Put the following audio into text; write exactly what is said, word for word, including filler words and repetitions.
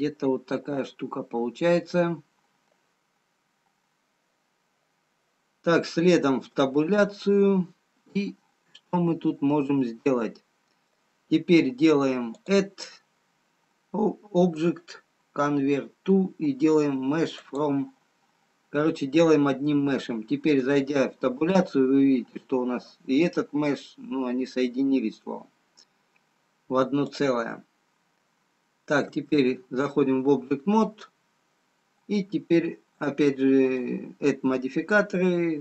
Где-то вот такая штука получается. Так, следом в табуляцию. И что мы тут можем сделать? Теперь делаем add object convert to и делаем mesh from. Короче, делаем одним мешем. Теперь, зайдя в табуляцию, вы видите, что у нас и этот меш, ну, они соединились в, в одно целое. Так, теперь заходим в Object Mode. И теперь, опять же, add модификаторы.